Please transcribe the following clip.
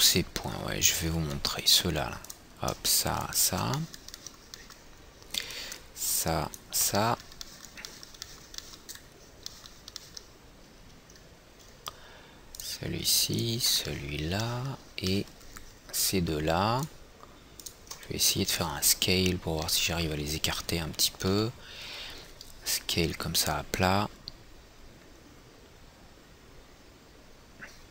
ces points. Ouais, je vais vous montrer ceux-là. Là. Hop, ça, ça. Ça, ça. Celui-ci, celui-là et ces deux-là. Je vais essayer de faire un scale pour voir si j'arrive à les écarter un petit peu. Scale comme ça à plat.